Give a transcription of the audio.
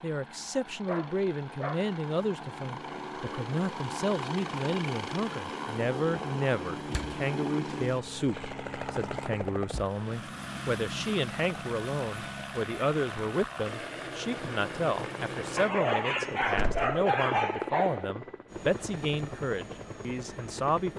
They are exceptionally brave in commanding others to fight, but could not themselves meet the enemy and conquer. Never, never eat kangaroo tail soup, said the kangaroo solemnly. Whether she and Hank were alone, or the others were with them, she could not tell. After several minutes had passed and no harm had befallen them, Betsy gained courage and saw before